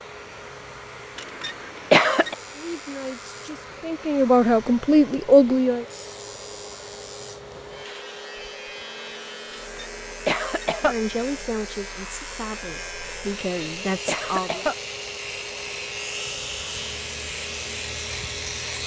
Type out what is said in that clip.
Weeknights, just thinking about how completely ugly I... And jelly sandwiches and 6 apples, because that's all.